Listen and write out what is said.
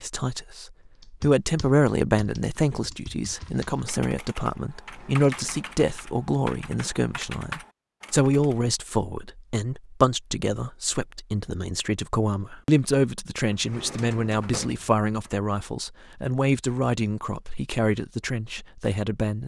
is Titus, who had temporarily abandoned their thankless duties in the commissariat department in order to seek death or glory in the skirmish line. So we all raced forward, and, bunched together, swept into the main street of Kawama, limped over to the trench in which the men were now busily firing off their rifles, and waved a riding crop he carried at the trench they had abandoned.